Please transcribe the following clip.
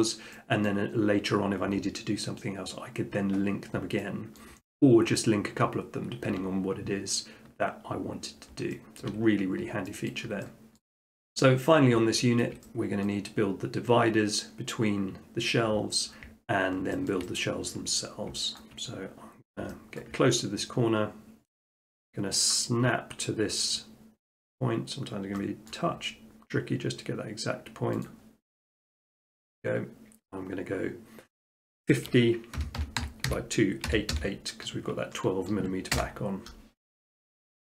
and then later on if I needed to do something else I could then link them again, or just link a couple of them depending on what it is that I wanted to do. It's a really, really handy feature there. So finally on this unit we're going to need to build the dividers between the shelves and then build the shelves themselves. So I'm going to get close to this corner, I'm going to snap to this point. Sometimes it's going to be a touch tricky just to get that exact point. Go. I'm going to go 50 by 288 because we've got that 12mm back on.